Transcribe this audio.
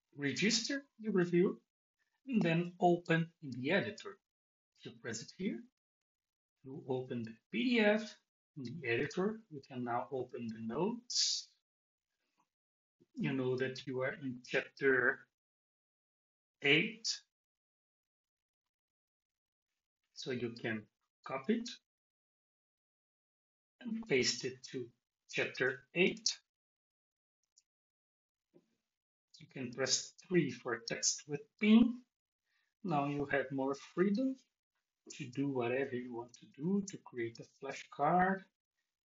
register the review, and then open in the editor. So press it here to open the PDF. In the editor, you can now open the notes. You know that you are in chapter 8. So you can copy it and paste it to chapter 8. You can press 3 for text with pin. Now you have more freedom to do whatever you want to do, to create a flashcard.